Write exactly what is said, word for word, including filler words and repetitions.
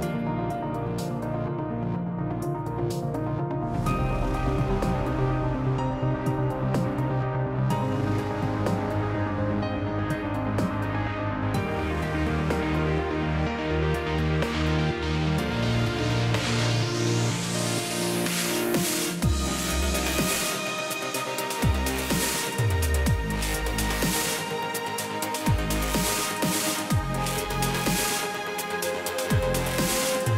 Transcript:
(no speech)